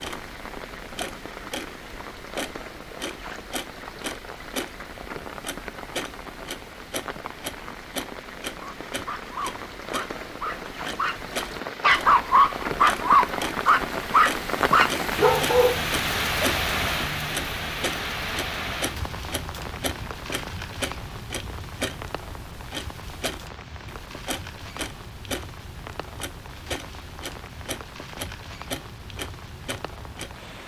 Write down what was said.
(no speech)